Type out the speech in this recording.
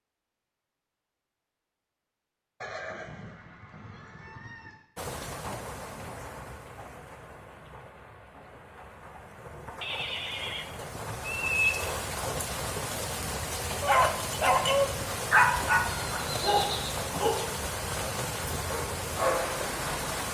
(no speech)